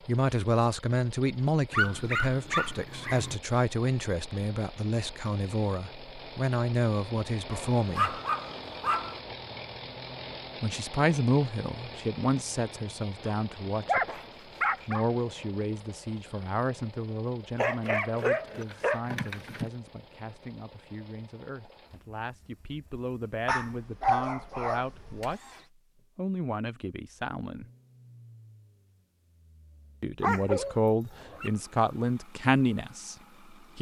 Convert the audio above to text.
You might as well ask a man to eat molecules with a pair of chopsticks, as to try to interest me about the Les Carnivora, when I know of what is before me. When she spies a molehill, she at once sets herself down to watch it. Nor will she raise the siege for hours until the little gentleman in velvet gives signs of his presence by casting up a few grains of earth. At last you peep below the bed and with the tongs pull out, what? Only one of Gibby's salmon. In what is called, in Scotland, Candiness.